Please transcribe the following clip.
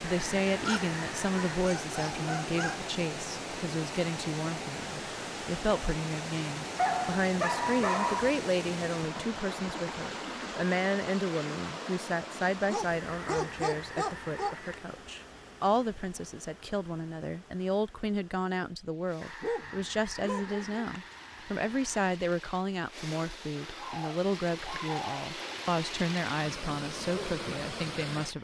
They say at Egan that some of the boys this afternoon gave up the chase because it was getting too warm for them. They felt pretty near the game. Behind the screen, the Great Lady had only 2 persons with her, a man and a woman, who sat side by side on armchairs at the foot of her couch. All the princesses had killed one another, and the old queen had gone out into the world. It was just as it is now. From every side they were calling out for more food, and the little grub could hear it all. Claws turned their eyes upon us so quickly I think they must have